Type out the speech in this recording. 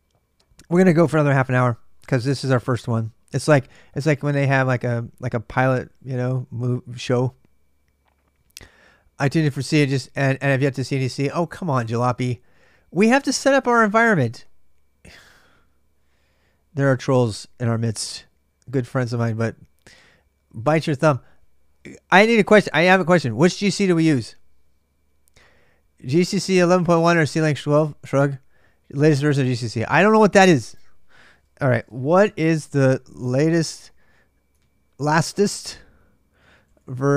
we're going to go for another half an hour because this is our first one. It's like when they have like a pilot, you know, show. I tuned in for Siege and I've yet to see any. Oh, come on, Jalopy. We have to set up our environment. There are trolls in our midst, good friends of mine, but bite your thumb. I need a question. I have a question. Which GC do we use? GCC 11.1 or C-Link Shrug? Latest version of GCC. I don't know what that is. All right. What is the latest version